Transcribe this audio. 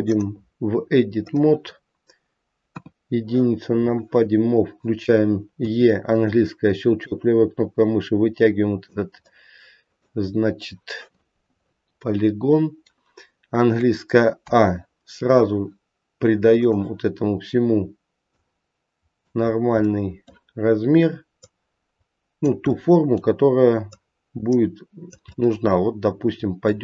Входим в Edit Mode. Единицу на нампаде MOV включаем E, английская, щелчок левой кнопкой мыши, вытягиваем вот этот, значит, полигон. Английская А. Сразу придаем вот этому всему нормальный размер. Ну, ту форму, которая будет нужна. Вот, допустим, пойдем.